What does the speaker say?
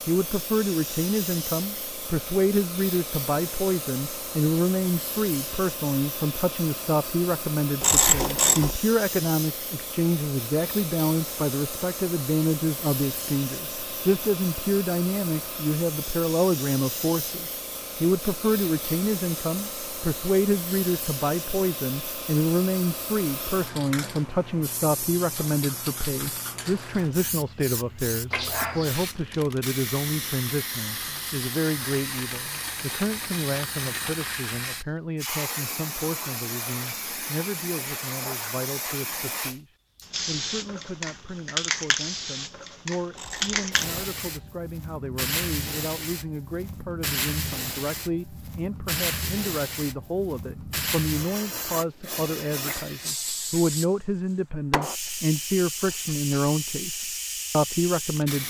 He would prefer to retain his income, persuade his readers to buy poison, and remain free, personally, from touching the stuff he recommended for trade. In pure economics, exchange is exactly balanced by the respective advantages of the exchangers. Just as in pure dynamics, you have the parallelogram of forces. He would prefer to retain his income, persuade his readers to buy poison, and remain free, personally, from touching the stuff he recommended for pay. This transitional state of affairs, for I hope to show that it is only transitional, is a very great evil. The current simulacrum of criticism, apparently attacking some portion of the regime, never deals with matters vital to its prestige. But he certainly could not print an article against them, nor even an article describing how they were made, without losing a great part of his income directly, and perhaps indirectly the whole of it, from the annoyance caused to other advertisers, who would note his independence and fear friction in their own case. Stuff he recommended